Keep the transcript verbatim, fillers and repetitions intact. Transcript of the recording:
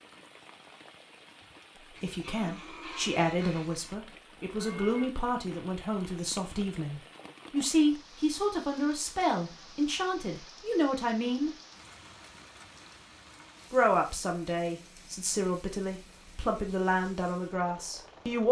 If you can, she added in a whisper. It was a gloomy party that went home through the soft evening. You see, he's sort of under a spell, enchanted. You know what I mean. Grow up some day, said Cyril bitterly, plumping the lamb down on the grass. You